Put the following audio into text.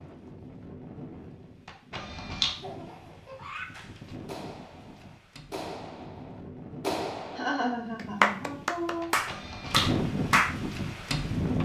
(no speech)